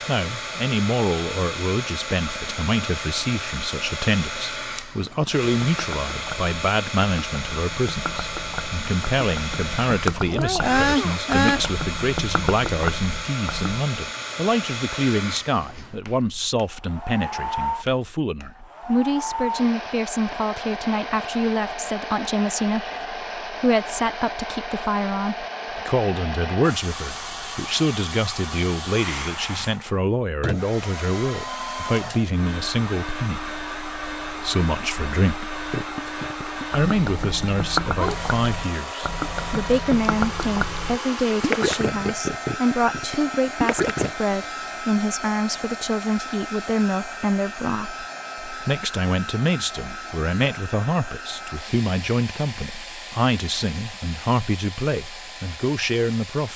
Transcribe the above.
Now, any moral or religious benefit I might have received from such attendance was utterly neutralized by bad management of our prisons, and compelling comparatively innocent persons to mix with the greatest blackguards and thieves in London. The light of the clearing sky, at once soft and penetrating, fell full on her. Moody Spurgeon Macpherson called here tonight after you left, said Aunt Jamesina, who had sat up to keep the fire on. Called and had words with her, which so disgusted the old lady that she sent for a lawyer and altered her will, without leaving me a single penny. So much for drink. I remained with this nurse about 5 years. The baker man came every day to the shoe house and brought 2 great baskets of bread in his arms for the children to eat with their milk and their broth. Next I went to Maidstone, where I met with a harpist with whom I joined company, I to sing and Harpy to play, and go share in the profit.